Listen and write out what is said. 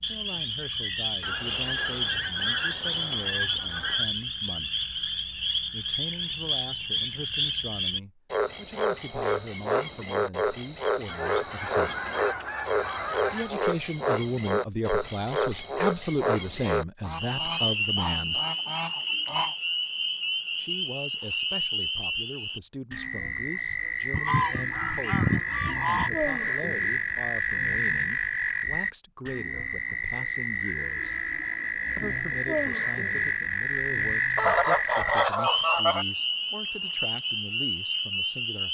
Caroline Herschel died at the advanced age of 97 years and 10 months, retaining to the last her interest in astronomy, which had occupied her mind for more than 3/4 of a century. The education of the woman of the upper class was absolutely the same as that of the man. She was especially popular with the students from Greece, Germany, and Poland, and her popularity, far from waning, waxed greater with the passing years. Never permitted her scientific and literary work to conflict with her domestic duties, or to detract in the least from the singular